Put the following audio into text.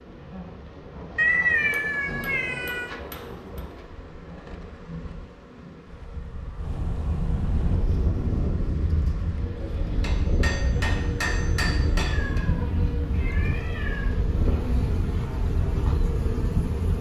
(no speech)